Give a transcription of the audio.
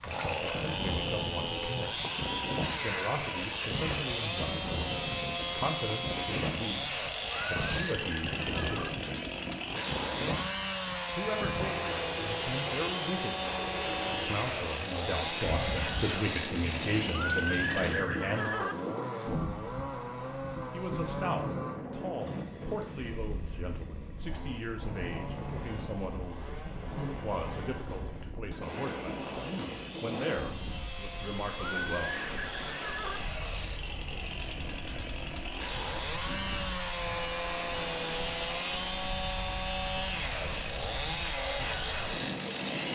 We don't want to commit. Generosity is simply invaluable. Confidence is weak. Sympathy is whoever takes it is very wicked. Malfoy no doubt thought that this wicked communication had been made by Harry Ansel. He was a stout, tall, portly old gentleman, 60 years of age, looking somewhat older. It was a difficult place on horseback. When there, looked remarkably well.